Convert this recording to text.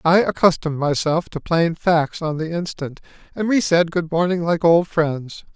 I accustomed myself to plain facts on the instant, and we said good morning like old friends.